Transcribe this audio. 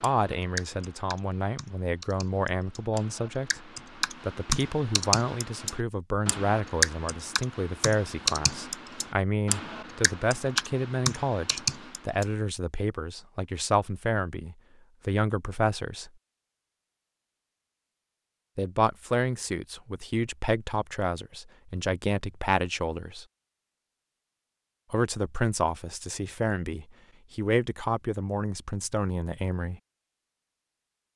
Odd, Amory said to Tom one night when they had grown more amicable on the subject, that the people who violently disapprove of Burns' radicalism are distinctly the Pharisee class. I mean, they're the best educated men in college, the editors of the papers, like yourself and Ferrenby, the younger professors. They had bought flaring suits with huge peg-top trousers and gigantic padded shoulders. Over to the Prince office to see Ferrenby, he waved a copy of the morning's Princetonian at Amory.